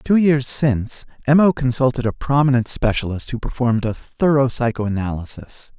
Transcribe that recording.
2 years since, MO consulted a prominent specialist who performed a thorough psychoanalysis.